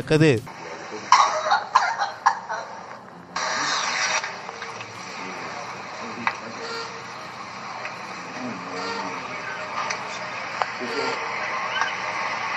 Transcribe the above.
(no speech)